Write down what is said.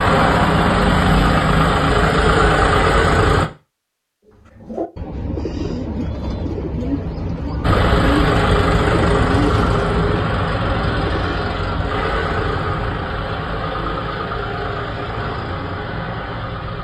(no speech)